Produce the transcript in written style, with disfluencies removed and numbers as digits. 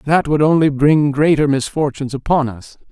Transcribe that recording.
That would only bring greater misfortunes upon us.